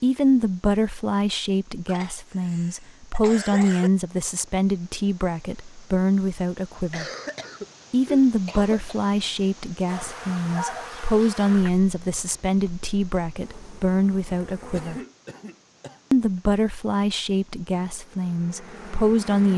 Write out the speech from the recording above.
Even the butterfly-shaped gas flames posed on the ends of the suspended T-bracket burned without a quiver. Even the butterfly-shaped gas flames posed on the ends of the suspended T-bracket burned without a quiver. The butterfly-shaped gas flames posed on the